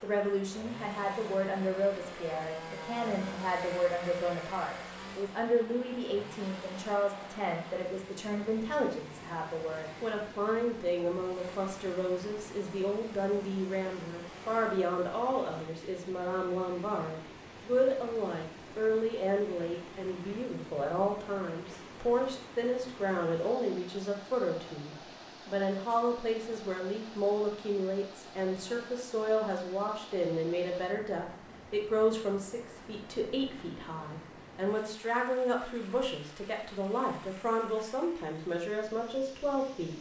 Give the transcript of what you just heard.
The Revolution had had the word under Robespierre, the Canon had had the word under Bonaparte. It was under Louis XVIII and Charles X that it was the turn of intelligence to have the word. What a fine thing among the cluster roses is the old Dundee rambler. Far beyond all others is Madame Lombard, good alike, early and late, and beautiful at all times. Poorest, thinnest ground it only reaches a foot or two, but in hollow places where leaf mold accumulates and surface soil has washed in and made a better depth, it grows from 6 feet to 8 feet high, and went straggling up through bushes to get to the light, a frond will sometimes measure as much as 12 feet.